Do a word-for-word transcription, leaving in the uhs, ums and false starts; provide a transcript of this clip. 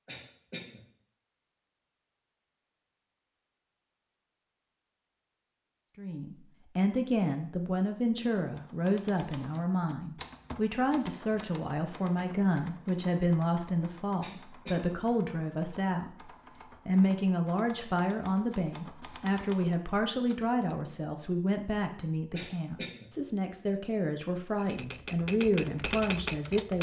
Dream. And again the Buenaventura rose up in our mind. We tried to search awhile for my gun, which had been lost in the fall, but the cold drove us out, and making a large fire on the bank, after we had partially dried ourselves, we went back to meet the camp. Next their carriage were frightened, and reared and plunged as if they